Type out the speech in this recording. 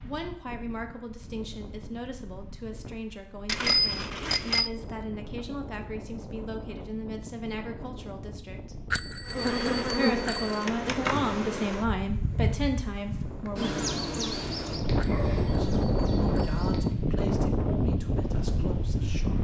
One quite remarkable distinction is noticeable to a stranger going through France, and that is that an occasional factory seems to be located in the midst of an agricultural district. This Paraseparama is along the same line, but 10 times more wonderful. There's no more modern art in place. They all need to let us close the shop.